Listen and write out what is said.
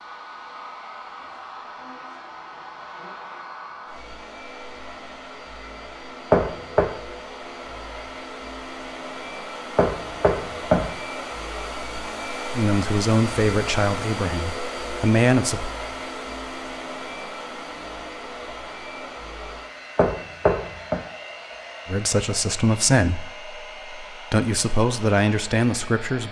Them to his own favorite child Abraham, a man of support. Such a system of sin. Don't you suppose that I understand the scriptures